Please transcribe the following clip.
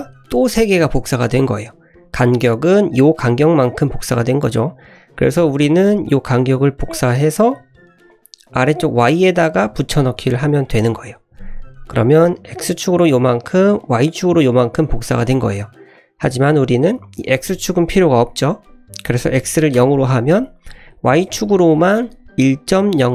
또 3개가 복사가 된 거예요. 간격은 요 간격만큼 복사가 된 거죠. 그래서 우리는 요 간격을 복사해서 아래쪽 Y에다가 붙여넣기를 하면 되는 거예요. 그러면 X축으로 요만큼, Y축으로 요만큼 복사가 된 거예요. 하지만 우리는 이 X축은 필요가 없죠. 그래서 X를 0으로 하면 Y축으로만 1.0